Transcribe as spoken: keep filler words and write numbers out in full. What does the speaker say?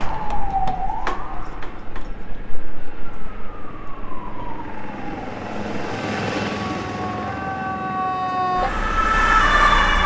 (no speech)